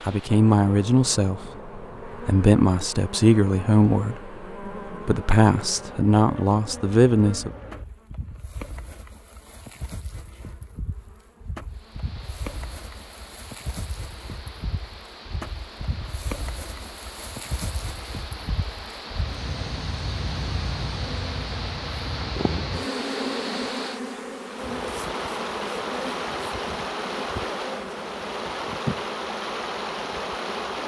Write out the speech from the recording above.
I became my original self and bent my steps eagerly homeward, but the past had not lost the vividness of